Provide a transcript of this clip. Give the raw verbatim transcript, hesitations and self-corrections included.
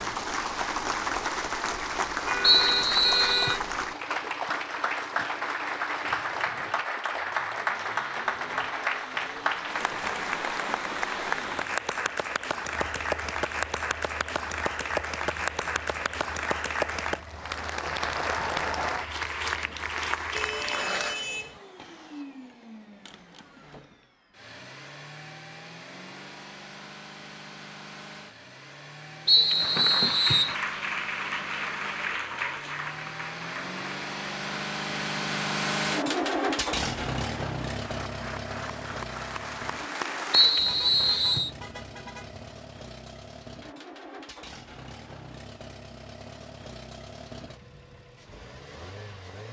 (no speech)